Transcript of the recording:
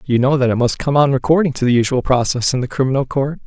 You know that it must come on recording to the usual process in the criminal court.